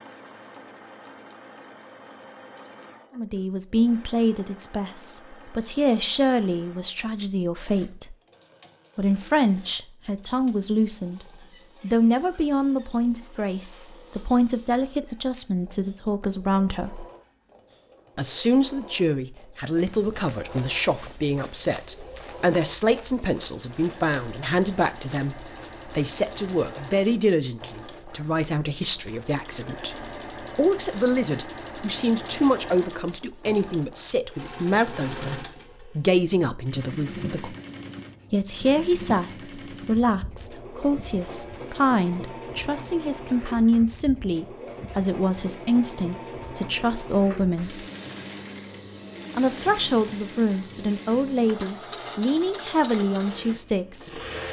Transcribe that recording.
Comedy was being played at its best, but here surely was tragedy or fate. But in French her tongue was loosened, though never beyond the point of grace, the point of delicate adjustment to the talkers round her. As soon as the jury had a little recovered from the shock of being upset, and their slates and pencils had been found and handed back to them, they set to work very diligently to write out a history of the accident. All except the lizard, who seemed too much overcome to do anything but sit with its mouth open, gazing up into the roof of the court. Yet here he sat, relaxed, courteous, kind, trusting his companion simply as it was his instinct to trust all women. On the threshold of the room stood an old lady, leaning heavily on 2 sticks.